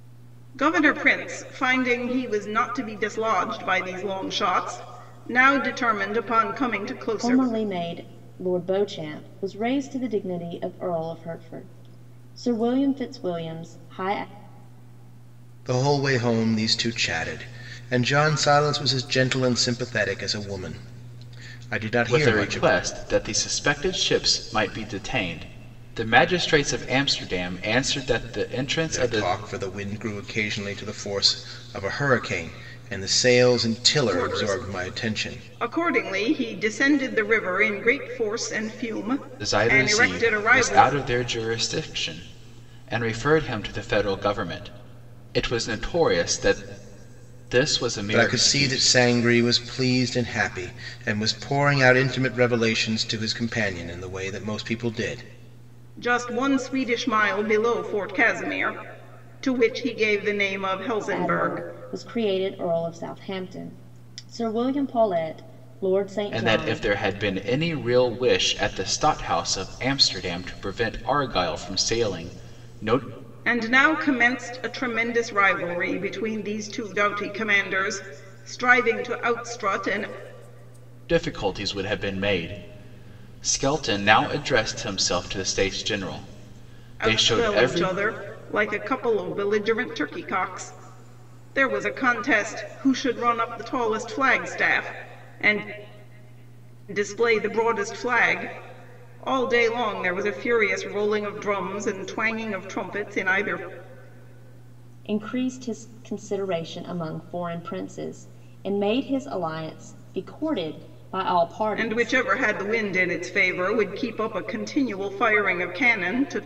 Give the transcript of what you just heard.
Governor Prince, finding he was not to be dislodged by these long shots, now determined upon coming to closer... Formerly made Lord Beauchamp, was raised to the dignity of Earl of Hertford. Sir William Fitzwilliam's high... The whole way home these two chatted, and John Silence was as gentle and sympathetic as a woman. I did not hear much of it. With a request that the suspected ships might be detained, the magistrates of Amsterdam answered that the entrance of the... talk, for the wind grew occasionally to the force of a hurricane, and the sails and tiller absorbed my attention. Accordingly, he descended the river in great force and fume, and erected a rival... was out of their jurisdiction, and referred him to the federal government. It was notorious that this was a mere... But I could see that Sangree was pleased and happy, and was pouring out intimate revelations to his companion in the way that most people did. Just 1 Swedish mile below Fort Casimir, to which he gave the name of Helsingborg, was created Earl of Southampton. Sir William Paulet, Lord St. John... And that if there had been any real wish at the Stadthouse of Amsterdam to prevent Argyle from sailing, no... And now commenced a tremendous rivalry between these two doughty commanders, striving to outstrut and... difficulties would have been made. Skelton now addressed himself to the States General. They showed each other like a couple of belligerent turkey cocks. There was a contest who should run up the tallest flagstaff and display the broadest flag. All day long there was a furious rolling of drums and twanging of trumpets in either... Increased his consideration among foreign princes, and made his alliance be courted by all parties. And whichever had the wind in its favor would keep up a continual firing of cannon to